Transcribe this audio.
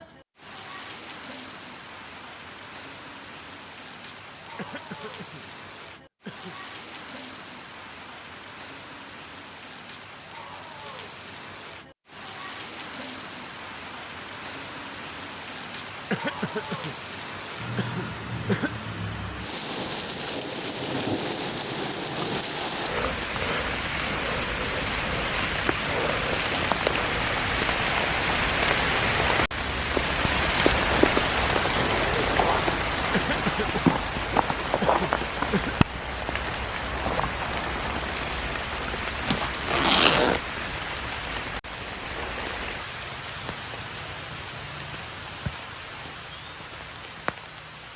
(no speech)